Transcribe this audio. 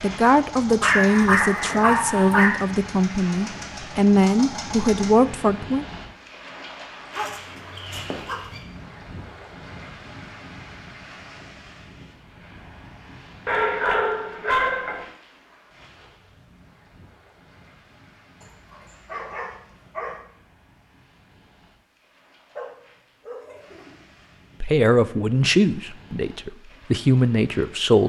The guard of the train was the tried servant of the company, a man who had worked for 20 pair of wooden shoes. The human nature of soul.